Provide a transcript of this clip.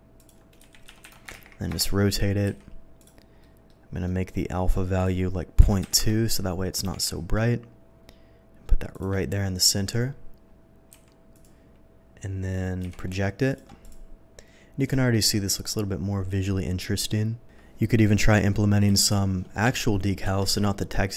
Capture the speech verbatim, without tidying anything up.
Then just rotate it. I'm going to make the alpha value like zero point two so that way it's not so bright. Put that right there in the center. And then project it. You can already see this looks a little bit more visually interesting. You could even try implementing some actual decals, so not the text